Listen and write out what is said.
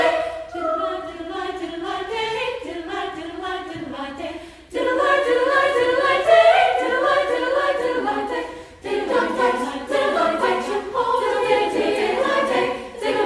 (no speech)